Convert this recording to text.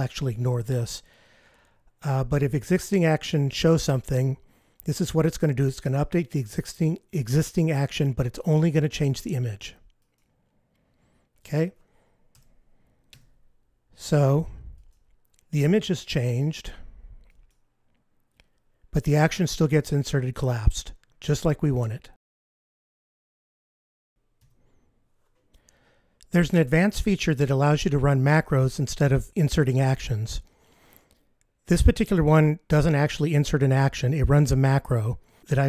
actually ignore this. But if existing action shows something, this is what it's going to do. It's going to update the existing action, but it's only going to change the image. Okay. So the image has changed, but the action still gets inserted collapsed, just like we want it. There's an advanced feature that allows you to run macros instead of inserting actions. This particular one doesn't actually insert an action. It runs a macro that